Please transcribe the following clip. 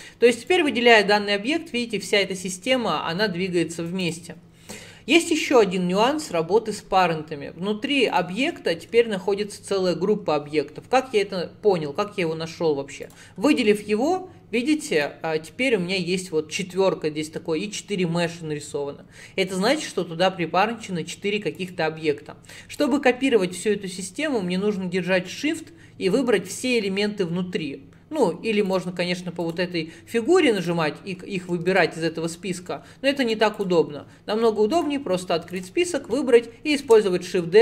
То есть теперь, выделяя данный объект, видите, вся эта система, она двигается вместе. Есть еще один нюанс работы с парентами. Внутри объекта теперь находится целая группа объектов. Как я это понял, как я его нашел вообще? Выделив его, видите, теперь у меня есть вот 4 здесь такой и 4 мэша нарисовано. Это значит, что туда припаренчено 4 каких-то объекта. Чтобы копировать всю эту систему, мне нужно держать Shift и выбрать все элементы внутри. Ну, или можно, конечно, по вот этой фигуре нажимать и их выбирать из этого списка, но это не так удобно. Намного удобнее просто открыть список, выбрать и использовать Shift-D